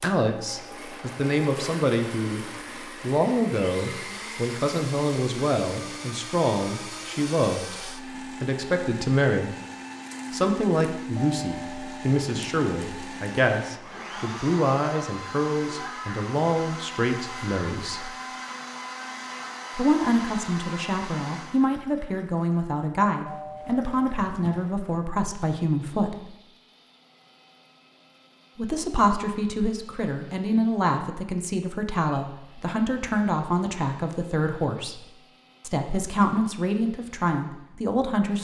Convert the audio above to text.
Alex is the name of somebody who, long ago, when Cousin Helen was well and strong, she loved and expected to marry. Something like Lucy in Mrs. Sherwood, I guess, with blue eyes and curls and a long, straight nose. For one unaccustomed to the chaparral, he might have appeared going without a guide, and upon a path never before pressed by human foot. With this apostrophe to his critter ending in a laugh at the conceit of her tallow, the hunter turned off on the track of the third horse. Step, his countenance radiant of triumph, the old hunter